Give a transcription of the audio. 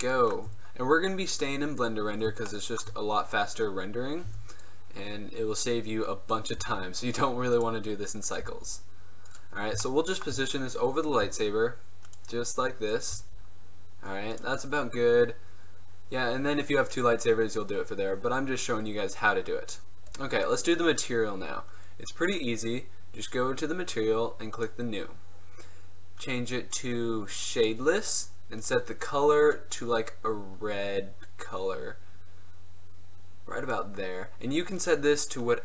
go. And we're going to be staying in Blender Render because it's just a lot faster rendering, and it will save you a bunch of time, so you don't really want to do this in Cycles. Alright, so we'll just position this over the lightsaber, just like this. Alright, that's about good. Yeah, and then if you have 2 lightsabers, you'll do it for there, but I'm just showing you guys how to do it. Okay, let's do the material now. It's pretty easy. Just go to the material and click the new. Change it to shadeless and set the color to like a red color. Right about there. And you can set this to whatever